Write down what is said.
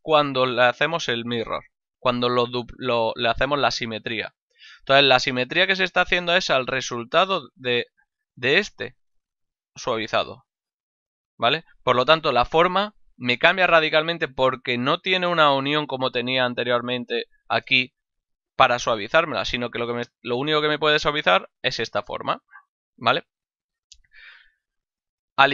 cuando le hacemos el mirror, cuando le hacemos la simetría. Entonces la simetría que se está haciendo es al resultado de este suavizado, ¿vale? Por lo tanto la forma me cambia radicalmente porque no tiene una unión como tenía anteriormente aquí para suavizármela, sino que lo único que me puede suavizar es esta forma, ¿vale?